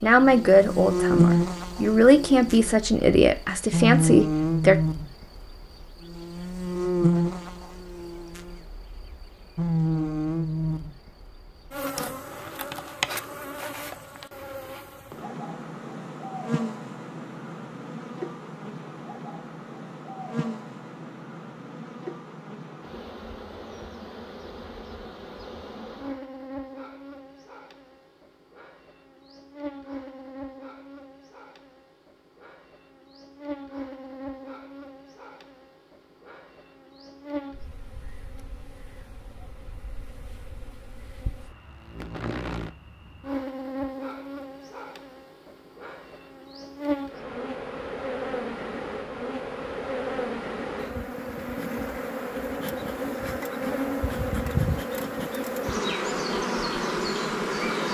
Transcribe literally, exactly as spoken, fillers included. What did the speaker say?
Now my good old Tamar, you really can't be such an idiot as to fancy their...